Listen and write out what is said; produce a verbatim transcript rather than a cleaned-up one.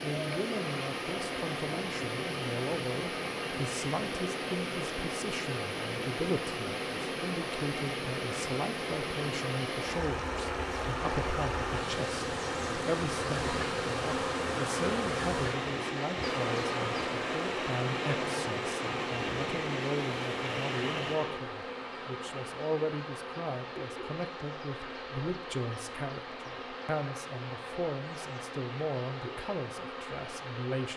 In women like this confirmation, moreover, the slightest indisposition or debility is indicated by a slight rotation of the shoulders and upper part of the chest, every step of the same habit is likewise indicated by an absence of lateral rolling of the body in walking, which was already described as connected with voluptuous character, hence on the forms and still more on the colors of dress in relation